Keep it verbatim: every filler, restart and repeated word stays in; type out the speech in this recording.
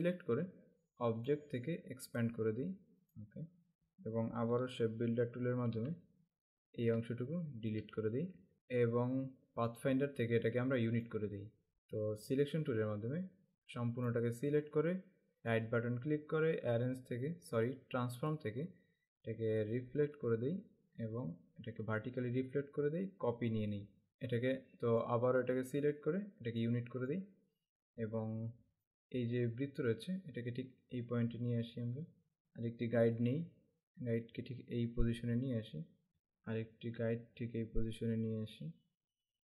Select করে object থেকে expand করে দিই। ওকে, এবং আবারও শেপ বিল্ডার টুলের মাধ্যমে এই অংশটুকু ডিলিট করে দিই এবং পাথফাইন্ডার থেকে এটাকে আমরা ইউনিট করে দিই। তো সিলেকশন টুলের মাধ্যমে সম্পূর্ণটাকে সিলেক্ট করে রাইট বাটন ক্লিক করে অ্যারেঞ্জ থেকে সরি ট্রান্সফর্ম থেকে এটাকে রিফ্লেক্ট করে দিই এবং এটাকে ভার্টিক্যালি রিফ্লেক্ট করে দিই, কপি নিয়ে নিই এটাকে। তো আবারও এটাকে সিলেক্ট করে এটাকে ইউনিট করে দিই এবং এই যে বৃত্ত রয়েছে এটাকে ঠিক এই পয়েন্টে নিয়ে আসি আমরা। আরেকটি গাইড নেই, গাইডকে ঠিক এই পজিশনে নিয়ে আসি, আরেকটি গাইড ঠিক এই পজিশনে নিয়ে আসি